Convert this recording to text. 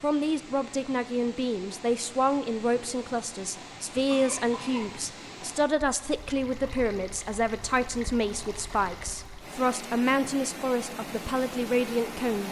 From these Brobdingnagian beams they swung in ropes and clusters, spheres and cubes, studded as thickly with the pyramids as ever Titan's mace with spikes, thrust a mountainous forest of the pallidly radiant cone